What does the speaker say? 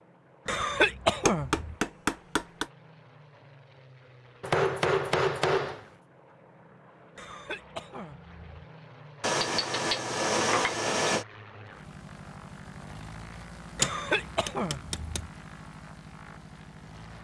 (no speech)